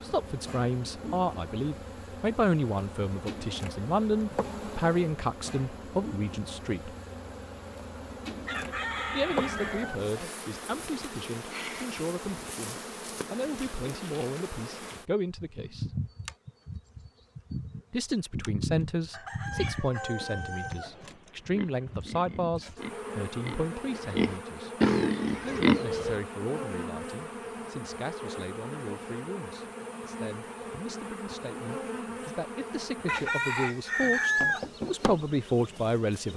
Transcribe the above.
Stopford's frames are, I believe, made by only one firm of opticians in London, Parry and Cuxton of Regent Street. The evidence that we've heard is amply sufficient to ensure a conviction, and there will be plenty more when the police go into the case. Distance between centres, 6.2 centimetres. Extreme length of sidebars, 13.3 centimetres. This is not necessary for ordinary lighting, since gas was laid on in all 3 rooms. Then, Mr. Britain's statement is that if the signature of the will was forged, it was probably forged by a relative